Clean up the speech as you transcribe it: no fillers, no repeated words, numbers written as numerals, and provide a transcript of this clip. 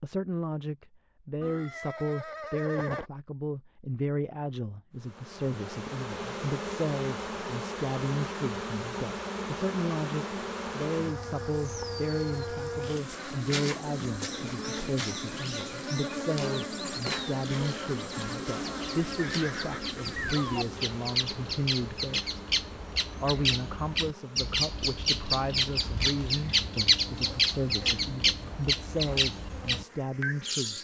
A certain logic, very supple, very implacable, and very agile, is at the service of evil, and excels in stabbing the truth in the gut. A certain logic, very supple, very implacable, and very agile, is at the service of evil, and excels in stabbing the truth in the gut. This was the effect of previous and long-continued thirst. Are we an accomplice of the cup which deprives us of reason? Thirst is at the service of evil, and excels in stabbing the truth